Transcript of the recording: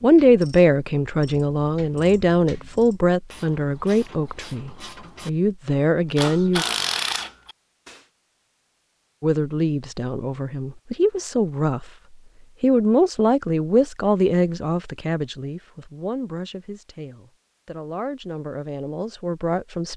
One day the bear came trudging along and lay down at full breadth under a great oak tree. "Are you there again, you..." Withered leaves down over him. But he was so rough. He would most likely whisk all the eggs off the cabbage leaf with one brush of his tail. That a large number of animals were brought from